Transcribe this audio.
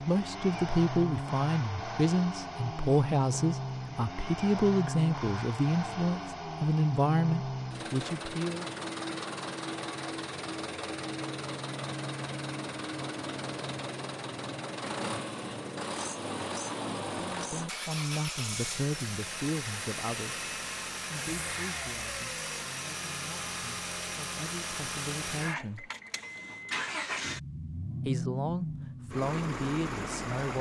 Most of the people we find in prisons and poorhouses are pitiable examples of the influence of an environment which appeals. On nothing but hurting the feelings of others, and depreciating on every possible occasion. His long, flowing beard and snow